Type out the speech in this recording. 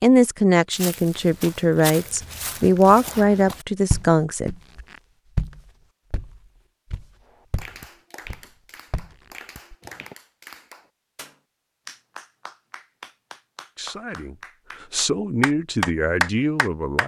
In this connection, a contributor writes, "We walked right up to the skunks and exciting, so near to the ideal of a life."